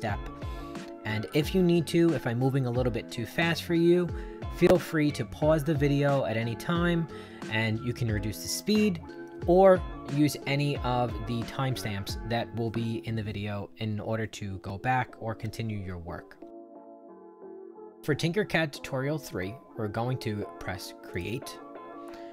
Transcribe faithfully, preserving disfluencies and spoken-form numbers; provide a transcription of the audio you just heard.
step. And if you need to, if I'm moving a little bit too fast for you, feel free to pause the video at any time and you can reduce the speed or use any of the timestamps that will be in the video in order to go back or continue your work. For Tinkercad Tutorial three, we're going to press Create.